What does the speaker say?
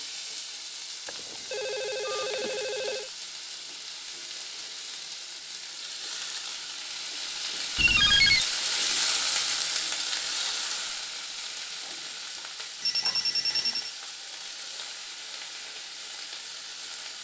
(no speech)